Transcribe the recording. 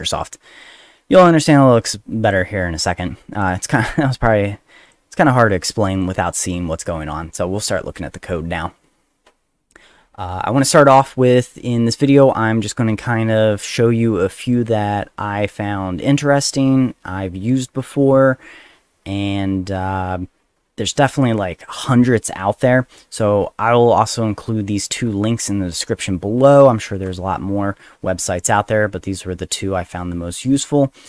Microsoft. You'll understand a little better here in a second. It's kind of hard to explain without seeing what's going on. So we'll start looking at the code now. I want to start off with, in this video, I'm just going to kind of show you a few that I found interesting, I've used before, and there's definitely like hundreds out there. So I will also include these 2 links in the description below. I'm sure there's a lot more websites out there, but these were the 2 I found the most useful.